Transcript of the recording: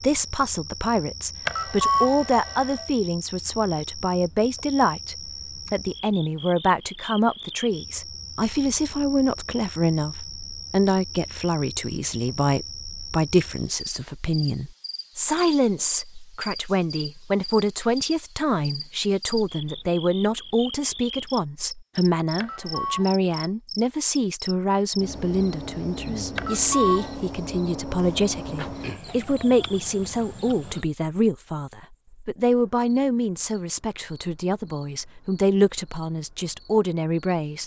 This puzzled the pirates, but all their other feelings were swallowed by a base delight that the enemy were about to come up the trees. I feel as if I were not clever enough, and I get flurried too easily by differences of opinion. "Silence!" cried Wendy, when for the 20th time she had told them that they were not all to speak at once. Her manner towards Marianne never ceased to arouse Miss Belinda to interest. "You see," he continued apologetically, "it would make me seem so old to be their real father." But they were by no means so respectful to the other boys, whom they looked upon as just ordinary braves.